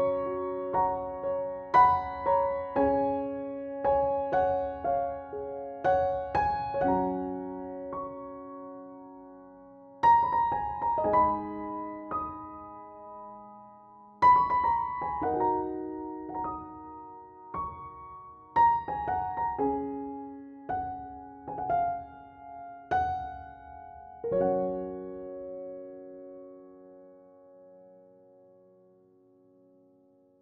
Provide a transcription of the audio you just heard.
(no speech)